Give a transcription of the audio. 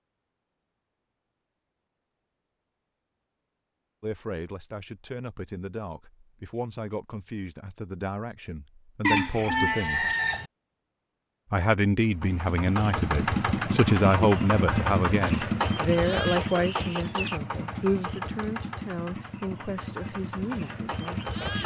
Afraid lest I should turn up it in the dark, if once I got confused as to the direction, and then paused to think. I had indeed been having a night of it, such as I hope never to have again. There likewise he met his uncle, who was returned to town in quest of his new married daughter.